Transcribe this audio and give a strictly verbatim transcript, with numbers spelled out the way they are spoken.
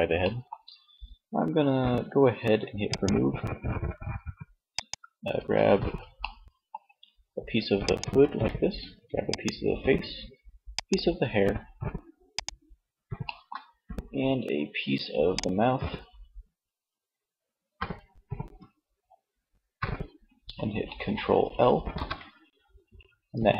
right ahead. I'm gonna go ahead and hit remove. Uh, grab a piece of the hood like this, grab a piece of the face, piece of the hair, and a piece of the mouth, and hit control L, and that